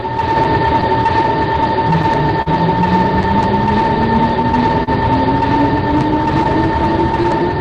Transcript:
(no speech)